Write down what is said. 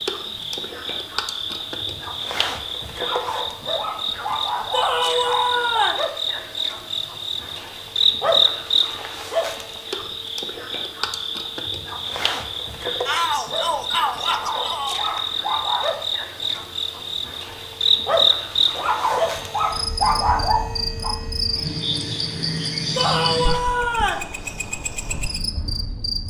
(no speech)